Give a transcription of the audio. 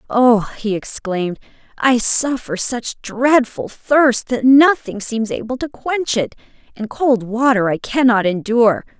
"Oh," he exclaimed, "I suffer such dreadful thirst that nothing seems able to quench it, and cold water I cannot endure.